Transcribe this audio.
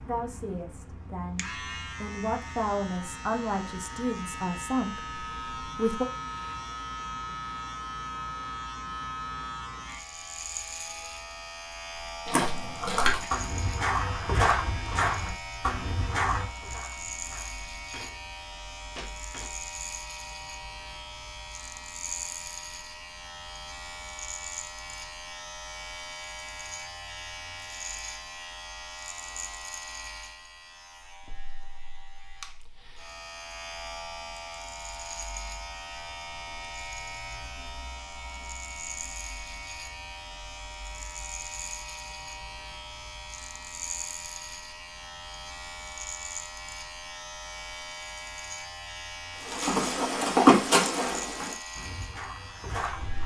thou seest, then, in what foulness unrighteous deeds are sunk, with what